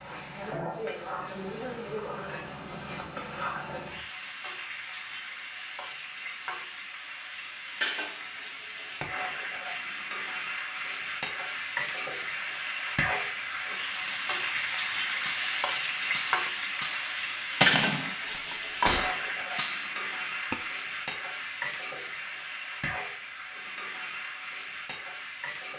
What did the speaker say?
(no speech)